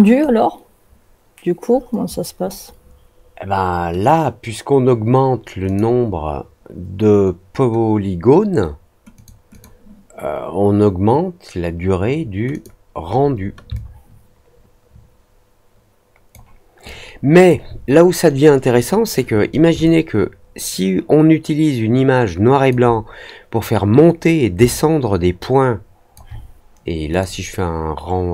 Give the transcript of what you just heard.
Alors, du coup, comment ça se passe? Eh ben là, puisqu'on augmente le nombre de polygones, on augmente la durée du rendu. Mais là où ça devient intéressant, c'est que imaginez que si on utilise une image noir et blanc pour faire monter et descendre des points, et là si je fais un